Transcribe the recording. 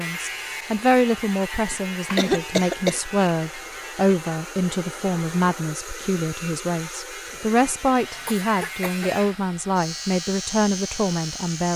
and very little more pressing was needed to make him swerve over into the form of madness peculiar to his race. The respite he had during the old man's life made the return of the torment unbearable.